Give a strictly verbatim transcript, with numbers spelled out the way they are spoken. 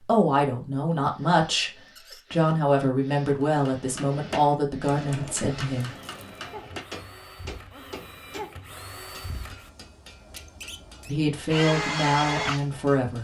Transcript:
Oh, I don't know, not much. John, however, remembered well at this moment all that the gardener had said to him. He had failed now and forever.